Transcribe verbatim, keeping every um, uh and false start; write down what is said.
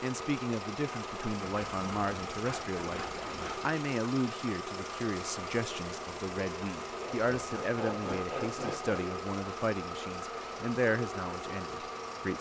And speaking of the difference between the life on Mars and terrestrial life, I may allude here to the curious suggestions of the red weed. The artist had evidently made a hasty study of one of the fighting machines, and there his knowledge ended. Great